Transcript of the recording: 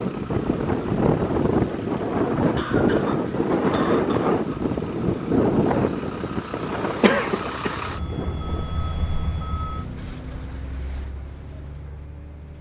(no speech)